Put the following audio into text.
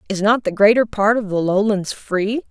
Is not the greater part of the lowlands free?